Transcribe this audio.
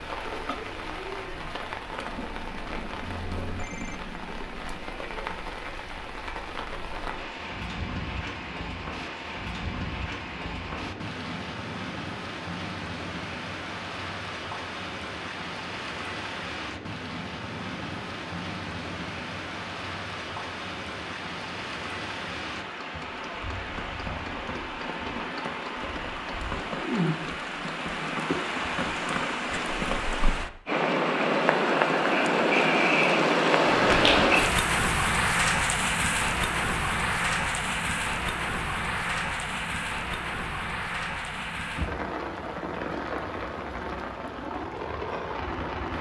(no speech)